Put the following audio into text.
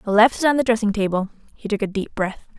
The left is on the dressing table. He took a deep breath.